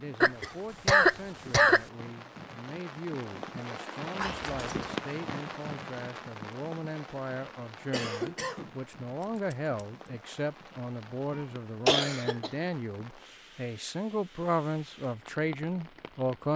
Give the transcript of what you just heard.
It is in the 14th century that we may view in the strongest light the state and contrast of the Roman empire of Germany, which no longer held, except on the borders of the Rhine and Danube, a single province of Trajan or Constantine.